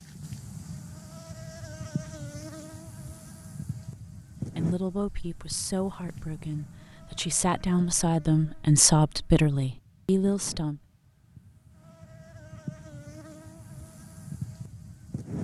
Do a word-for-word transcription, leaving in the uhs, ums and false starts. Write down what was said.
And Little Bo Peep was so heartbroken that she sat down beside them and sobbed bitterly. Wee Lil Stump